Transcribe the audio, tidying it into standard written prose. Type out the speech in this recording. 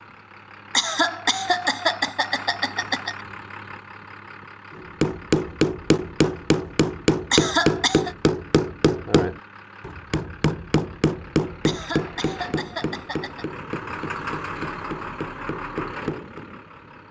All right.